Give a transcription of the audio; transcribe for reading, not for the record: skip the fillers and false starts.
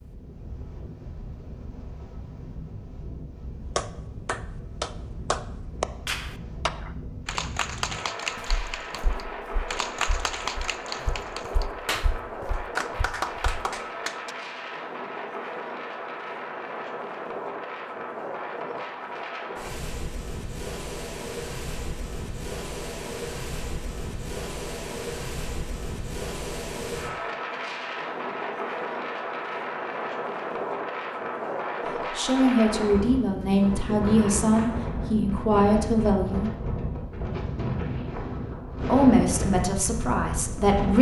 Showing her to a dealer named Hadi Hassan, he inquired her value. Almost a matter of surprise, that